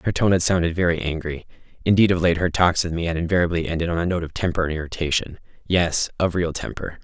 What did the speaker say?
Her tone had sounded very angry. Indeed, of late, her talks with me had invariably ended on a note of temper and irritation. Yes, of real temper.